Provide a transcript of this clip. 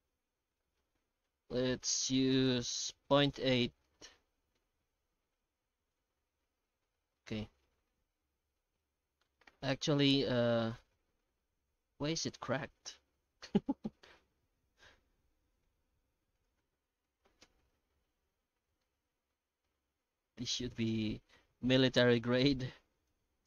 Let's use 0.8. Okay. Actually, why is it cracked? This should be military grade.